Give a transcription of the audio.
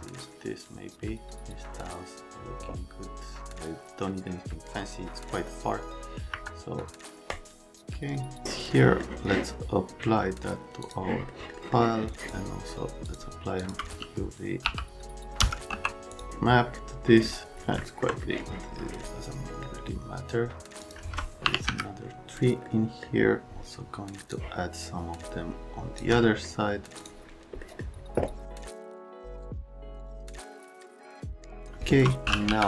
use this maybe. This tile's looking good. I don't need anything fancy, it's quite far. So okay, here let's apply that to our file, and also let's apply an UV map to this. It's quite big, but it doesn't really matter. There's another tree in here. Also going to add some of them on the other side. Okay, and now